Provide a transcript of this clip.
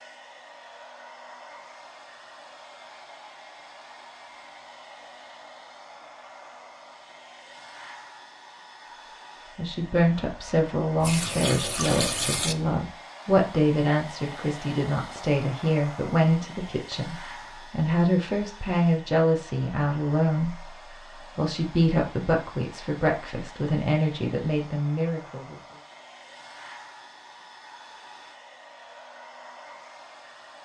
As she burnt up several long-cherished relics of her love. What David answered Christie did not stay to hear, but went into the kitchen, and had her first pang of jealousy out alone, while she beat up the buckwheats for breakfast with an energy that made them miracles.